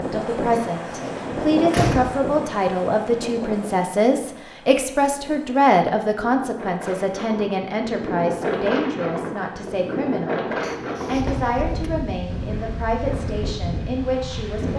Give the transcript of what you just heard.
of the present, pleaded the preferable title of the two princesses, expressed her dread of the consequences attending an enterprise so dangerous, not to say criminal, and desired to remain in the private station in which she was born.